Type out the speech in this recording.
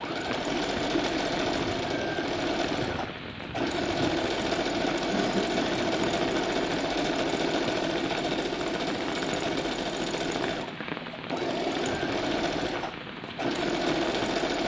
(no speech)